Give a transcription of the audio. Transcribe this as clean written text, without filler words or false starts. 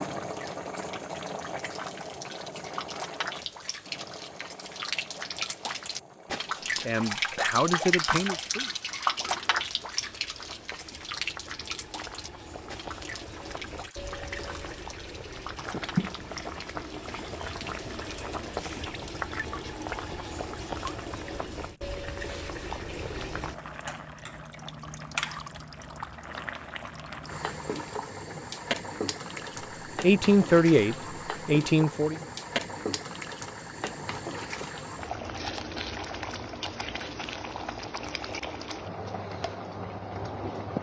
And how does it obtain its food? (1838, 1840).